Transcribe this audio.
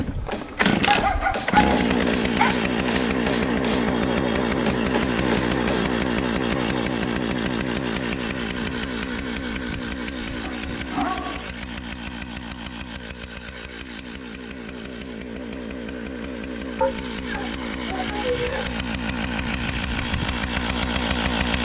(no speech)